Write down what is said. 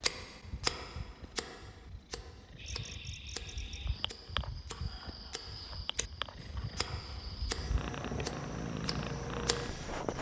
(no speech)